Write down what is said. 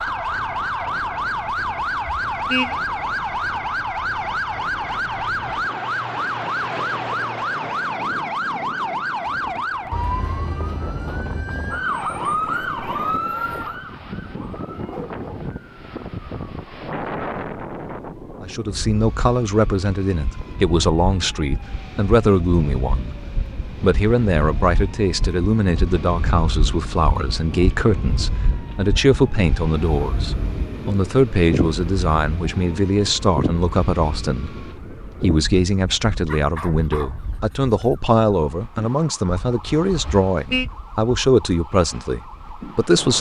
I should have seen no colors represented in it. It was a long street, and rather a gloomy one. But here and there a brighter taste had illuminated the dark houses with flowers and gay curtains, and a cheerful paint on the doors. On the third page was a design which made Villiers start and look up at Austin. He was gazing abstractedly out of the window. I turned the whole pile over, and amongst them I found a curious drawing. I will show it to you presently. But this was